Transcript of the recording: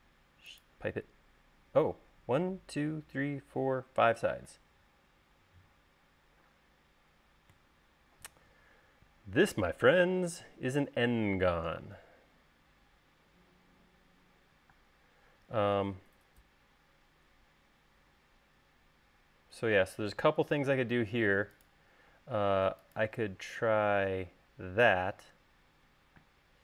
Pipe it. Oh, 1, 2, 3, 4, 5 sides. This, my friends, is an N-gon. So yeah, so there's a couple things I could do here. I could try that.